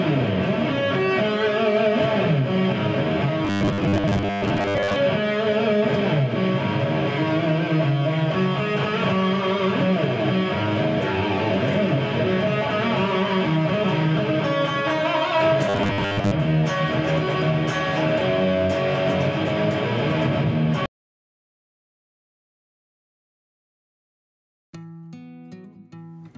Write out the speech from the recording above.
(no speech)